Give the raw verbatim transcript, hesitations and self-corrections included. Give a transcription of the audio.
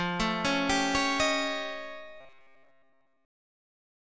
(no speech)